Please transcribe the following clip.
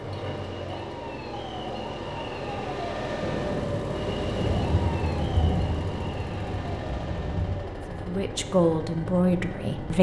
Rich gold embroidery.